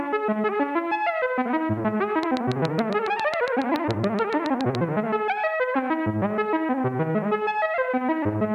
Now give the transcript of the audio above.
(no speech)